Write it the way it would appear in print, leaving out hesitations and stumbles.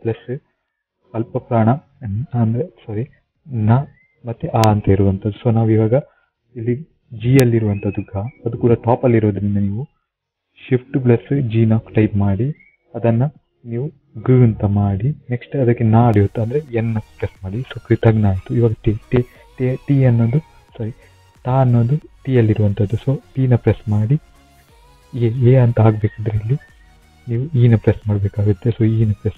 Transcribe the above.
Plus ಅಲ್ಪ ಪ್ರಾಣ ಅಂದರೆ ನ ಮತ್ತೆ ಆ ಅಂತ ಇರುವಂಥದ್ದು. ಸೊ ನಾವು ಇವಾಗ ಇಲ್ಲಿ ಜಿ ಅಲ್ಲಿರುವಂಥದ್ದು ಗ, ಅದು ಕೂಡ ಟಾಪ್ ಅಲ್ಲಿರೋದ್ರಿಂದ ನೀವು ಶಿಫ್ಟ್ ಪ್ಲಸ್ ಜಿನ ಟೈಪ್ ಮಾಡಿ ಅದನ್ನು ನೀವು ಗ ಅಂತ ಮಾಡಿ ನೆಕ್ಸ್ಟ್ ಅದಕ್ಕೆ ನಾ ಅಡಿಯುತ್ತೆ ಅಂದರೆ ಎನ್ ಪ್ರೆಸ್ ಮಾಡಿ. ಸೊ ಕೃತಜ್ಞ ಆಯಿತು. ಇವಾಗ ಟಿ ಅನ್ನೋದು ತಾ ಅನ್ನೋದು ಟಿ ಅಲ್ಲಿರುವಂಥದ್ದು. ಸೊ ಟಿನ ಪ್ರೆಸ್ ಮಾಡಿ ಎ ಅಂತ ಆಗಬೇಕಿದ್ರೆ ಇಲ್ಲಿ ನೀವು ಇನ ಪ್ರೆಸ್ ಮಾಡಬೇಕಾಗುತ್ತೆ. ಸೊ ಇನ ಪ್ರೆಸ್